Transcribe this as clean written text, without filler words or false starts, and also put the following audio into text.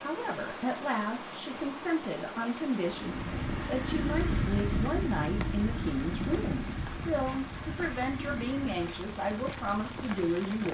However, at last she consented on condition that she might sleep one night in the king's room. Still, to prevent your being anxious, I will promise to do as you wish."